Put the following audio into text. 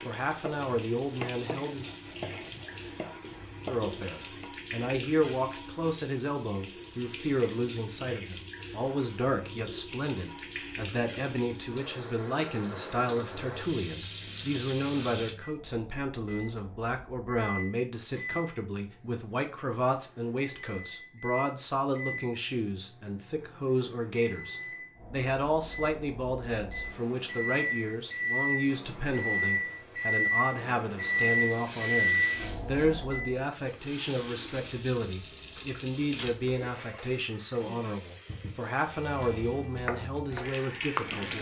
For half an hour the old man held his thoroughfare, and I here walked close at his elbow through fear of losing sight of him. All was dark, yet splendid, as that ebony to which has been likened the style of Tertullian. These were known by their coats and pantaloons of black or brown, made to sit comfortably, with white cravats and waistcoats, broad, solid-looking shoes, and thick hose or gaiters. They had all slightly bald heads, from which the right ears, long used to pen-holding, had an odd habit of standing off on end. Theirs was the affectation of respectability, if indeed there be an affectation so honourable. For half an hour the old man held his way with difficulty